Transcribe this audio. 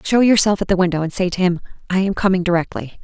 Show yourself at the window and say to him, I am coming directly.